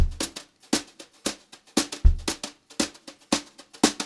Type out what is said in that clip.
(no speech)